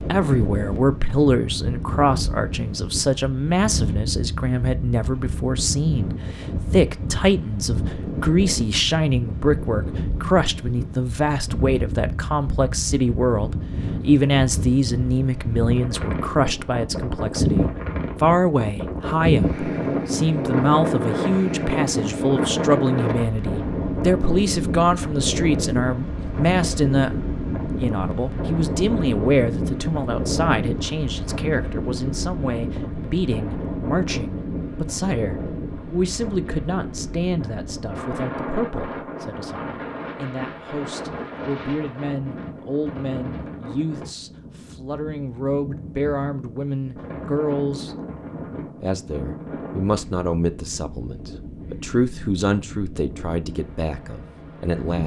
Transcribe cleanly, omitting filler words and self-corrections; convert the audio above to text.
Everywhere were pillars and cross-archings of such a massiveness as Graham had never before seen. Thick titans of greasy, shining brickwork crushed beneath the vast weight of that complex city world, even as these anemic millions were crushed by its complexity. Far away, high up, seemed the mouth of a huge passage full of struggling humanity. Their police have gone from the streets and are massed in the... Inaudible. He was dimly aware that the tumult outside had changed its character, was in some way beating, marching. But sire, we simply could not stand that stuff without the purple, said Asana. In that host were bearded men, old men, youths, fluttering robed, bare-armed women, girls. As there, we must not omit the supplement, a truth whose untruth they tried to get back of, and at last